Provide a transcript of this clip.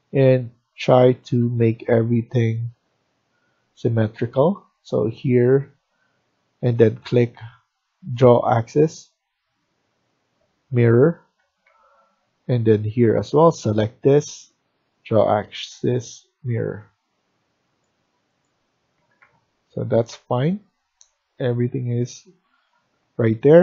and try to make everything symmetrical. So here, and then click draw axis, mirror, and then here as well, select this, draw axis, mirror. So that's fine. Everything is right there.